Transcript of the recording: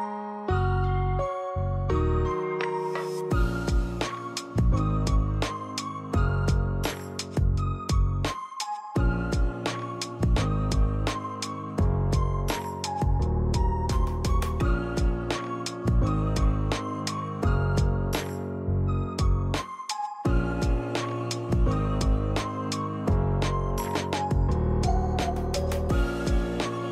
(no speech)